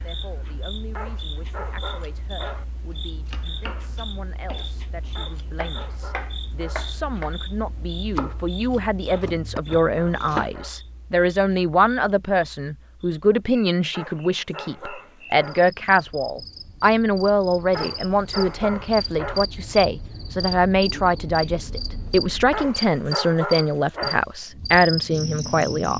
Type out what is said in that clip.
Therefore, the only reason which could actuate her would be to convince someone else that she was blameless. This someone could not be you, for you had the evidence of your own eyes. There is only one other person whose good opinion she could wish to keep, Edgar Caswall. I am in a whirl already, and want to attend carefully to what you say, so that I may try to digest it. It was striking 10 when Sir Nathaniel left the house, Adam seeing him quietly off.